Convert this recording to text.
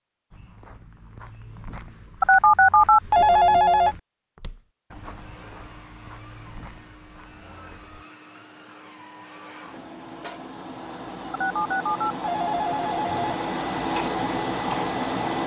(no speech)